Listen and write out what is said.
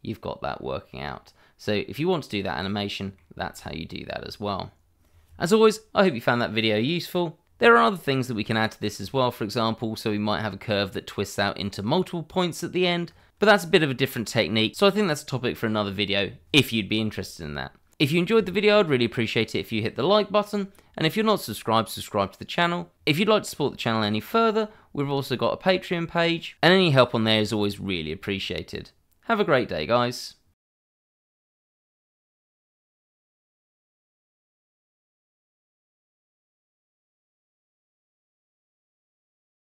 you've got that working out. So if you want to do that animation, that's how you do that as well. As always, I hope you found that video useful. There are other things that we can add to this as well, for example, so we might have a curve that twists out into multiple points at the end, but that's a bit of a different technique, so I think that's a topic for another video if you'd be interested in that. If you enjoyed the video, I'd really appreciate it if you hit the like button, and if you're not subscribed, subscribe to the channel. If you'd like to support the channel any further, we've also got a Patreon page, and any help on there is always really appreciated. Have a great day, guys.